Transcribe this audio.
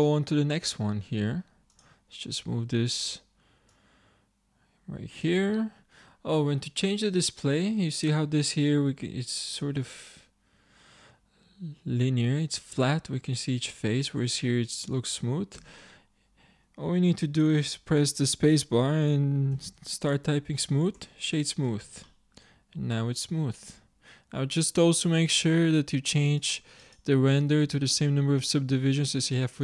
Go on to the next one here. Let's just move this right here. Oh, and to change the display, you see how this here, it's sort of linear, it's flat, we can see each face, whereas here it looks smooth. All we need to do is press the space bar and start typing smooth, shade smooth. And now it's smooth. Now just also make sure that you change the render to the same number of subdivisions as you have for